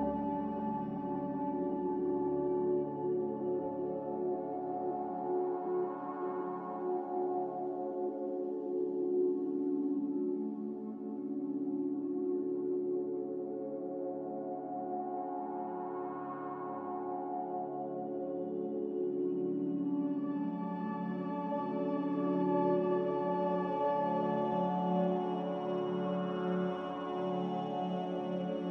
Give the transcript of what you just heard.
(no speech)